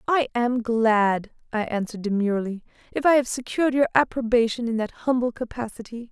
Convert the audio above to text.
"I am glad," I answered demurely, "if I have secured your approbation in that humble capacity."